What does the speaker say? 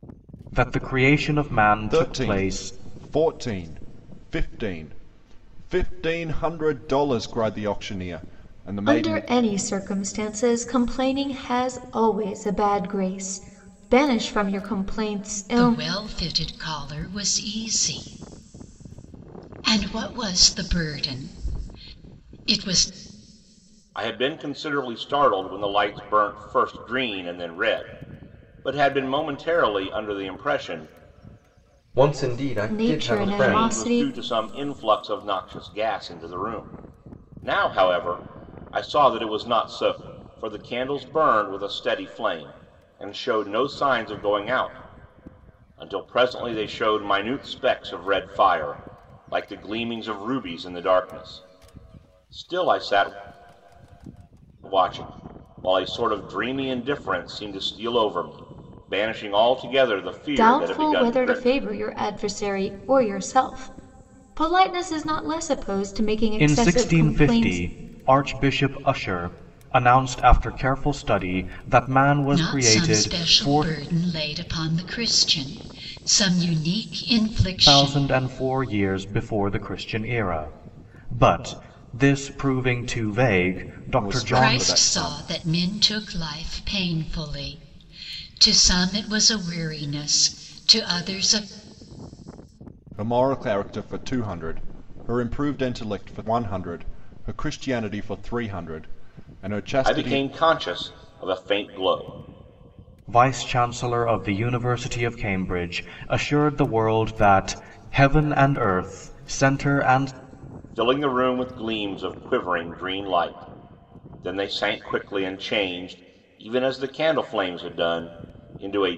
that the creation of man took place. $14, $15, $1,500, cried the auctioneer, and the maiden... Under any circumstances, complaining has always a bad grace. Banish from your complaints... The well-fitted collar was easy. And what was the burden? It was... I had been considerably startled when the lights burnt first green and then red, but had been momentarily under the impression... Once indeed I did have a friend. Was due to some influx of noxious gas into the room. Now, however, I saw that it was not so, for the candles burned with a steady flame, and showed no signs of going out, until presently they showed minute specks of red fire, like the gleamings of rubies in the darkness. Still I sat watching, while a sort of dreamy indifference seemed to steal over me, banishing altogether the fear that had begun. Doubtful whether to favor your adversary or yourself. Politeness is not less opposed to making excessive complaints. In 1650, Archbishop Usher announced after careful study that man was created not some special burden laid upon the Christian, some unique infliction 1,004 years before the Christian era. But this proving too vague, Dr. John Christ saw that men took life painfully. To some it was a weariness, to others her moral character for 200, her improved intellect for 100, her Christianity for 300, and her chastity... I became conscious of a faint glow. Vice-Chancellor of the University of Cambridge assured the world that heaven and earth, center and... filling the room with gleams of quivering green light. Then they sank quickly and changed, even as the candle flames had done, into a